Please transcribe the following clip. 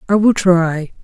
I will try.